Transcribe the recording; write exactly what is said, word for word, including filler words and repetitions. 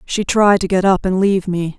She tried to get up and leave me,